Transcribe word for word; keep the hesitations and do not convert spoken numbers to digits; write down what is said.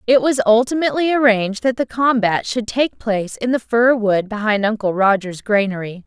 It was ultimately arranged that the combat should take place in the fir wood behind Uncle Roger's granary.